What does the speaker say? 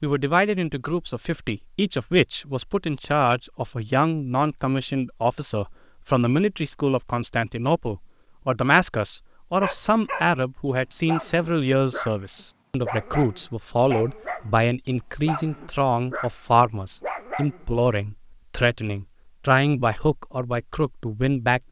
we were divided into groups of 50, each of which was put in charge of a young non-commissioned officer from the military school of Constantinople or Damascus, or of some Arab who had seen several years' service. The recruits were followed by an increasing throng of farmers, imploring, threatening, trying by hook or by crook to win back